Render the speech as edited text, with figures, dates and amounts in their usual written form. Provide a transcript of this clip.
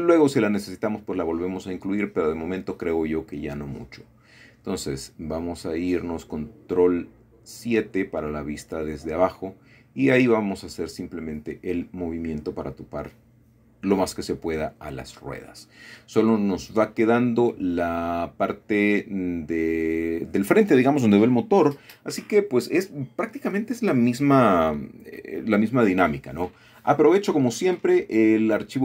Luego si la necesitamos pues la volvemos a incluir, pero de momento creo yo que ya no mucho. Entonces vamos a irnos control 7 para la vista desde abajo y ahí vamos a hacer simplemente el movimiento para topar lo más que se pueda a las ruedas. Solo nos va quedando la parte del frente, digamos, donde va el motor. Así que pues prácticamente es la misma dinámica, ¿no? Aprovecho como siempre el archivo